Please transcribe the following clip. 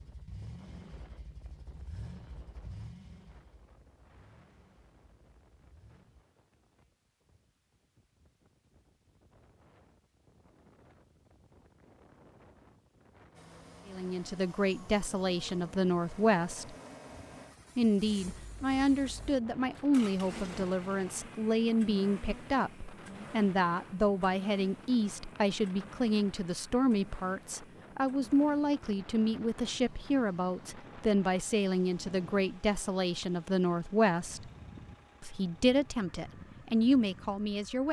Into the great desolation of the Northwest. Indeed, I understood that my only hope of deliverance lay in being picked up, and that, though by heading east I should be clinging to the stormy parts, I was more likely to meet with a ship hereabouts than by sailing into the great desolation of the Northwest. He did attempt it, and you may call me as your witness.